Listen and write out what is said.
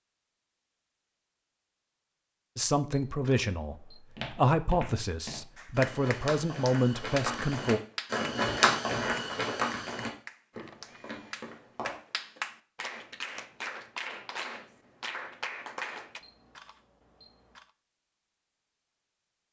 Something provisional, a hypothesis that for the present moment best conforms.